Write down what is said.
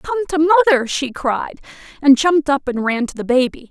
"Come to Mother!" she cried, and jumped up and ran to the baby.